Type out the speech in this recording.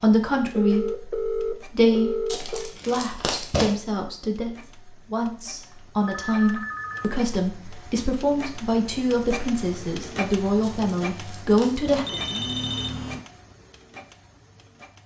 On the contrary, they laughed themselves to death. Once on a time, the custom is performed by 2 of the princesses of the royal family going to the